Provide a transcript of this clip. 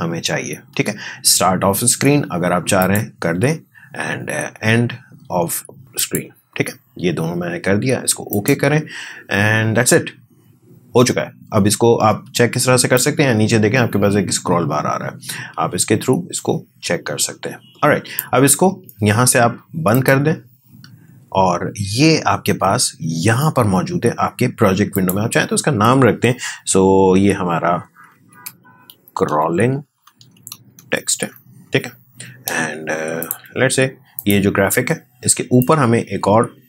हमें चाहिए, ठीक है। स्टार्ट ऑफ स्क्रीन अगर आप चाह रहे हैं कर दें, एंड एंड ऑफ स्क्रीन, ठीक है। ये दोनों मैंने कर दिया, इसको ओके करें एंड दैट्स इट, हो चुका है। अब इसको आप चेक किस तरह से कर सकते हैं, नीचे देखें आपके पास एक स्क्रॉल बार आ रहा है, आप इसके थ्रू इसको चेक कर सकते हैं। ऑलराइट, अब इसको यहाँ से आप बंद कर दें और ये आपके पास यहाँ पर मौजूद है आपके प्रोजेक्ट विंडो में। आप चाहें तो इसका नाम रखते हैं, सो ये हमारा क्रॉलिंग टेक्स्ट है, ठीक है। एंड लेट्स से ये जो ग्राफिक है इसके ऊपर हमें एक और